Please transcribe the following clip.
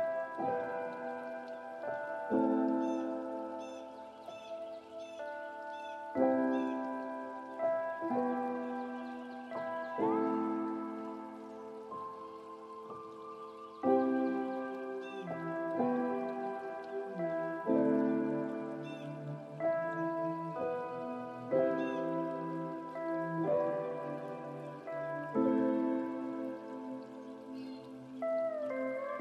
(no speech)